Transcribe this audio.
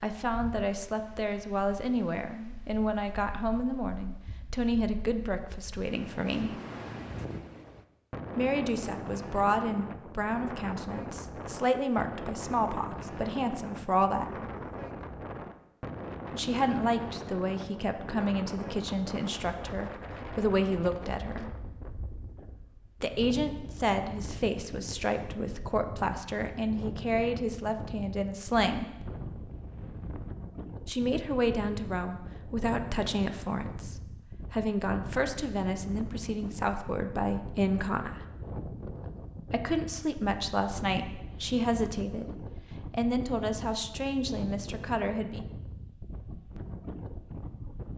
I found that I slept there as well as anywhere, and when I got home in the morning, Tony had a good breakfast waiting for me. Mary Doucette was broad and brown of countenance, slightly marked by smallpox, but handsome for all that. She hadn't liked the way he kept coming into the kitchen to instruct her, or the way he looked at her. The agent said his face was striped with court plaster, and he carried his left hand in a sling. She made her way down to Rome without touching at Florence, having gone first to Venice and then proceeding southward by Ancona. I couldn't sleep much last night. She hesitated, and then told us how strangely Mr. Cutter had been.